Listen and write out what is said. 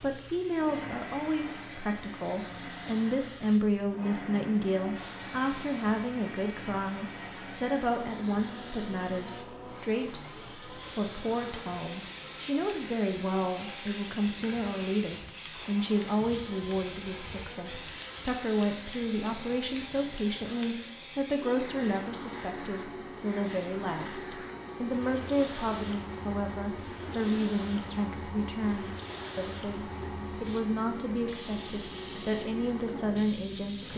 But females are always practical, and this embryo Miss Nightingale, after having a good cry, set about at once to put matters straight for poor Tom. She knows very well it will come sooner or later, and she is always rewarded with success. Tucker went through the operation so patiently that the grocer never suspected till the very last. In the mercy of Providence, however, her reason and strength returned. It was not to be expected that any of the Southern agents